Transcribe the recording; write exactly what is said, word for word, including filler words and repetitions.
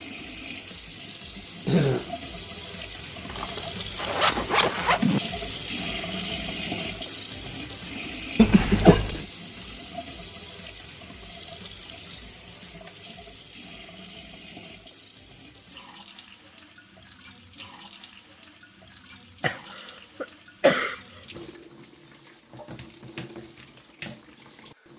(no speech)